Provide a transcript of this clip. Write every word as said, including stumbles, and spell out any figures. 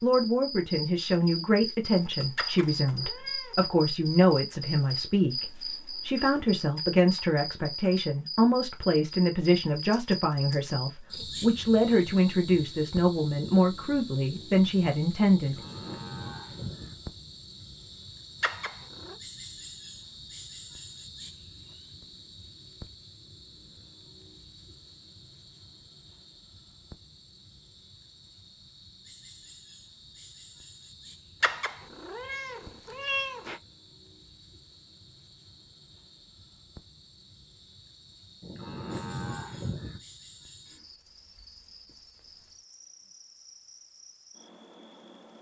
"Lord Warburton has shown you great attention," she resumed. "Of course you know it's of him I speak." She found herself, against her expectation, almost placed in the position of justifying herself, which led her to introduce this nobleman more crudely than she had intended.